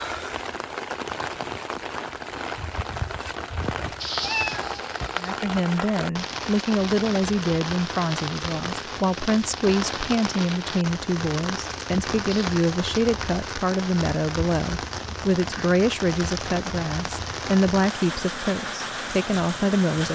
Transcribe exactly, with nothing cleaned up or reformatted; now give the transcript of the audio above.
After him Ben, looking a little as he did when Phronsie was lost, while Prince squeezed panting in between the two boys, and could get a view of the shaded cut part of the meadow below, with its grayish ridges of cut grass, and the black heaps of coats, taken off by the miller's